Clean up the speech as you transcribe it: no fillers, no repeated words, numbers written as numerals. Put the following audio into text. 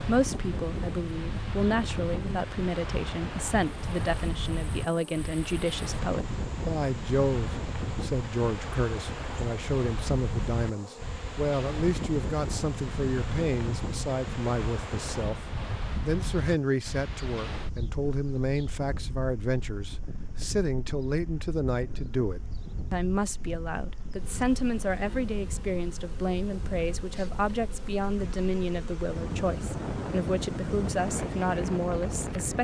Most people, I believe, will naturally, without premeditation, assent to the definition of the elegant and judicious poet. "By Jove," said George Curtis, when I showed him some of the diamonds. "Well, at least you have got something for your pains, beside from my worthless self." Then Sir Henry set to work, and told him the main facts of our adventures, sitting till late into the night to do it. I must be allowed that sentiments are every day experienced of blame and praise which have objects beyond the dominion of the will or choice, and of which it behooves us, if not as moralists, as